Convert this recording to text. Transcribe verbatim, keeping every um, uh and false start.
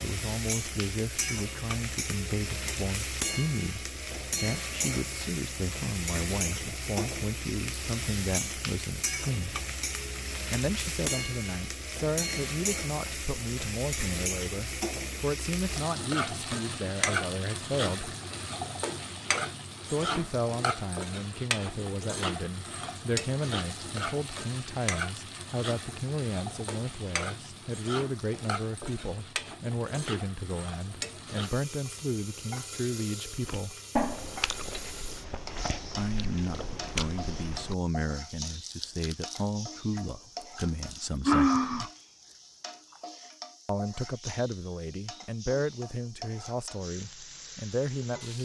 It was almost as if she were trying to convey the point to me that she would seriously harm my wife, a point which is something that wasn't true. And then she said unto the knight, Sir, it needeth not to put me to more tender labour, for it seemeth not he to speed there as other has failed. So it befell on the time when King Arthur was at London, there came a knight, and told King tidings, how that the King Rience of North Wales had reared a great number of people, and were entered into the land, and burnt and slew the king's true liege people. I am not going to be so American as to say that all true love demands some sacrifice. Balin took up the head of the lady, and bare it with him to his hostelry, and there he met with his